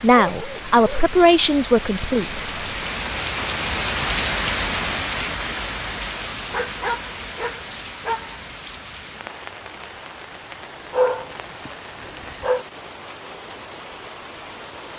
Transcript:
Now, our preparations were complete.